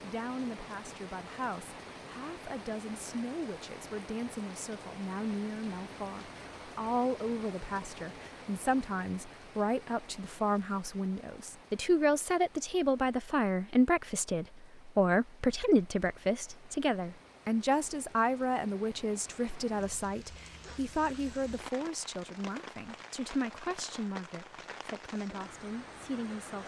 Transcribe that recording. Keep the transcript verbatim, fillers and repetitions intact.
Down in the pasture by the house, half a dozen snow witches were dancing in a circle, now near, now far, all over the pasture, and sometimes right up to the farmhouse windows. The two girls sat at the table by the fire and breakfasted, or pretended to breakfast, together. And just as Ivra and the witches drifted out of sight, he thought he heard the forest children laughing. So to my question, Margaret, said Clement Austin, seating himself